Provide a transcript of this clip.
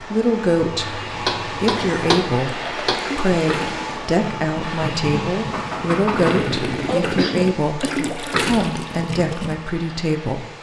Little goat, if you're able, pray, deck out my table. Little goat, if you're able, come and deck my pretty table.